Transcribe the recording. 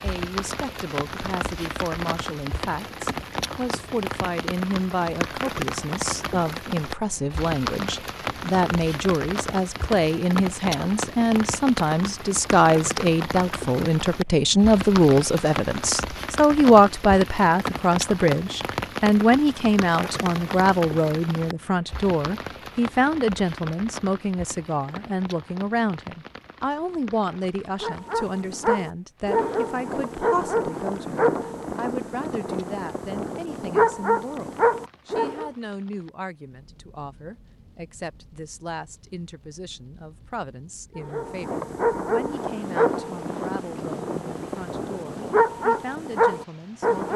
A respectable capacity for marshalling facts was fortified in him by a copiousness of impressive language that made juries as clay in his hands and sometimes disguised a doubtful interpretation of the rules of evidence. So he walked by the path across the bridge, and when he came out on the gravel road near the front door, he found a gentleman smoking a cigar and looking around him. I only want Lady Ushant to understand that if I could possibly go to her, I would rather do that than anything else in the world. She had no new argument to offer, except this last interposition of Providence in her favor. When he came out on the gravel road near the front door, he found a gentleman smoking